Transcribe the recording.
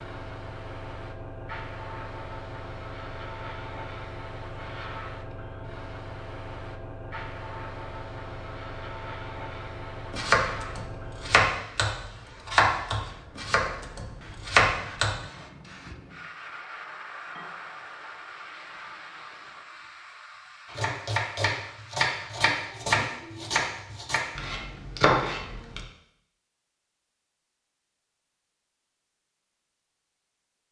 (no speech)